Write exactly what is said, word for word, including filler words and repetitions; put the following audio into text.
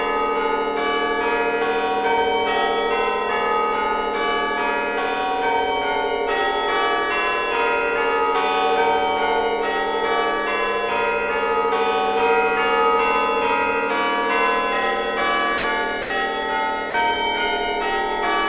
(no speech)